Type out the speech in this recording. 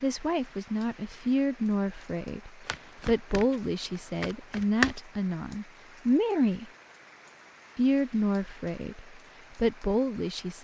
His wife was not afeard nor afraid, But boldely she said, and that anon; "Marry, feared nor afraid, but boldly she said."